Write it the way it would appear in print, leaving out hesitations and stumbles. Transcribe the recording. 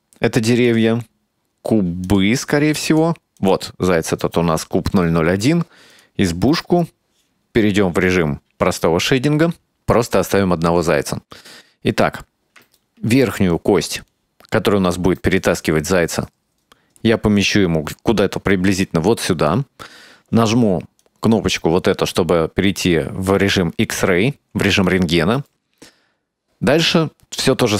Это деревья. Кубы, скорее всего. Вот, заяц этот у нас куб 001. Избушку. Перейдем в режим простого шейдинга. Просто оставим одного зайца. Итак, верхнюю кость, которая у нас будет перетаскивать зайца, я помещу ему куда-то приблизительно вот сюда. Нажму кнопочку вот эту, чтобы перейти в режим X-Ray, в режим рентгена. Дальше все то же